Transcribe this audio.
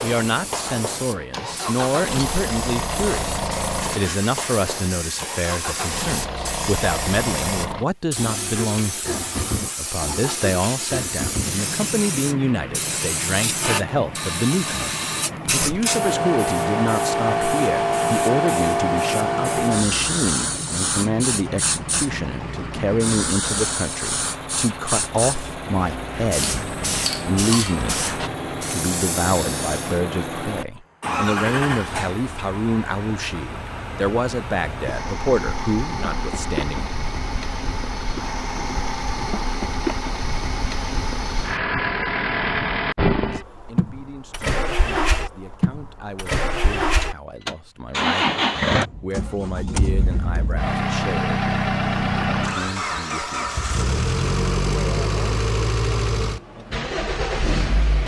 We are not censorious, nor impertinently curious. It is enough for us to notice affairs that concern us, without meddling with what does not belong to us. Upon this they all sat down, and the company being united, they drank to the health of the newcomer. But the use of his cruelty did not stop here. He ordered me to be shut up in a machine, and commanded the executioner to carry me into the country, to cut off my head, and leave me to be devoured by birds of prey. In the reign of Caliph Harun al-Rashid, there was at Baghdad a porter who, notwithstanding in obedience to the account I was told how I lost my right, wherefore my beard and eyebrows shaved.